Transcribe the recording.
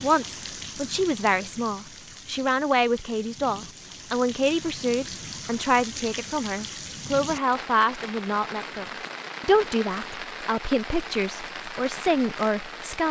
Once, when she was very small, she ran away with Katy's doll, and when Katy pursued and tried to take it from her, Clover held fast and would not let go. "Don't do that! I'll paint pictures, or sing, or scalp